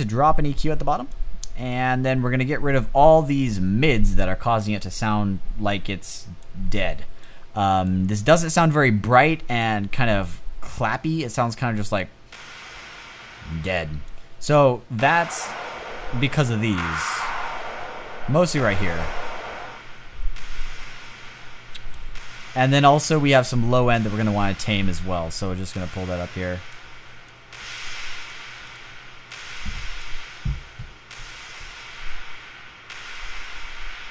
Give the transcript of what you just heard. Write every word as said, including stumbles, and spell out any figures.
to drop an E Q at the bottom. And then we're going to get rid of all these mids that are causing it to sound like it's dead. Um, this doesn't sound very bright and kind of clappy. It sounds kind of just like dead. So that's because of these. Mostly right here. And then also we have some low end that we're going to want to tame as well. So we're just going to pull that up here.